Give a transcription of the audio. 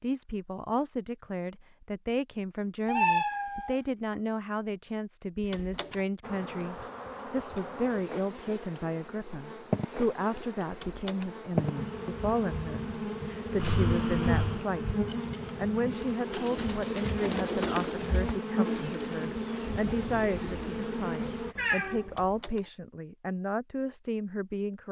These people also declared that they came from Germany, but they did not know how they chanced to be in this strange country. This was very ill taken by Agrippa, who after that became his enemy, befallen her, that she was in that plight. And when she had told him what injury had been offered her, he comforted her, and desired her to decline, and take all patiently, and not to esteem her being corrupted